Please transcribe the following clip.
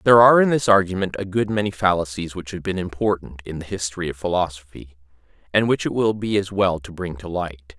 There are in this argument a good many fallacies which have been important in the history of philosophy, and which it will be as well to bring to light.